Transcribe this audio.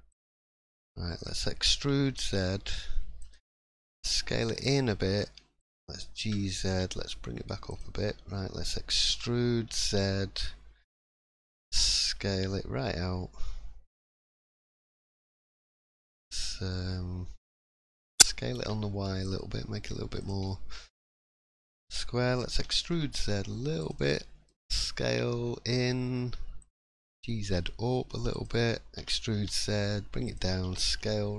Right, let's extrude Z, scale it in a bit. Let's GZ, let's bring it back up a bit. Right, let's extrude Z, scale it right out. Scale it on the Y a little bit, make it a little bit more square. Let's extrude Z a little bit, scale in, GZ up a little bit, extrude Z, bring it down, scale